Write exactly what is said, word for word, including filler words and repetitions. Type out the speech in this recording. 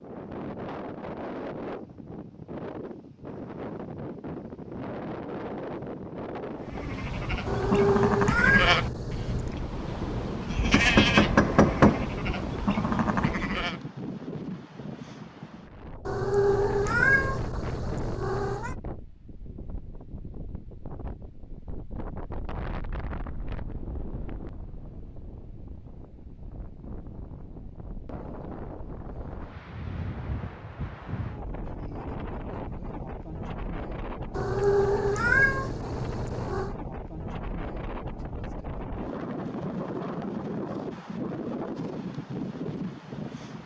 (no speech)